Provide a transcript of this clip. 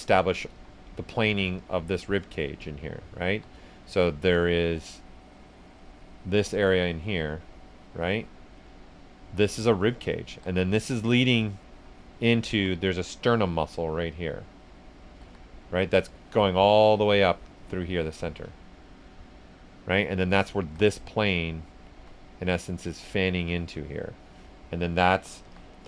establish the planing of this rib cage in here, right? So there is this area in here, right? This is a rib cage, and then this is leading into, there's a sternum muscle right here, right? That's going all the way up through here, the center, right? And then that's where this plane, in essence, is fanning into here. And then that's